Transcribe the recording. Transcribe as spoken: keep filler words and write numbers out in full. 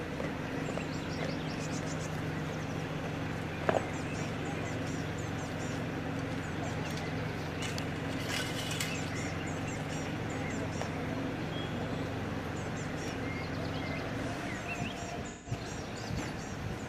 (no speech)